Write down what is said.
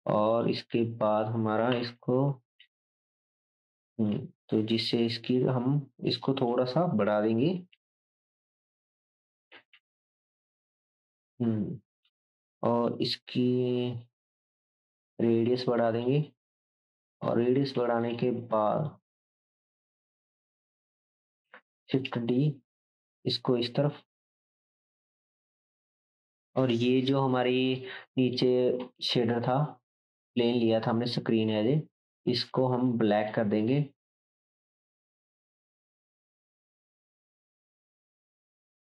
और इसके बाद हमारा इसको तो जिससे इसकी हम इसको थोड़ा सा बढ़ा देंगे। और इसकी रेडियस बढ़ा देंगे। और रेडियस बढ़ाने के बाद शिफ्ट डी इसको इस तरफ। और ये जो हमारी नीचे शेडर था, प्लेन लिया था हमने स्क्रीन एज, इसको हम ब्लैक कर देंगे।